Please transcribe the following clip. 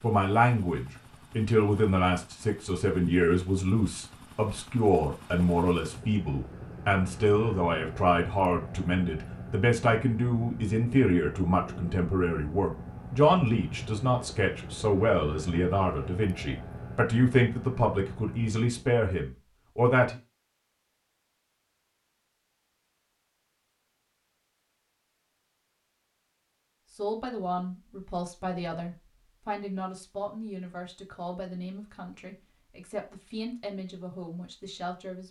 for my language, until within the last 6 or 7 years, was loose, obscure, and more or less feeble. And still, though I have tried hard to mend it, the best I can do is inferior to much contemporary work. John Leech does not sketch so well as Leonardo da Vinci, but do you think that the public could easily spare him, or that sold by the one, repulsed by the other, finding not a spot in the universe to call by the name of country, except the faint image of a home which the shelter of his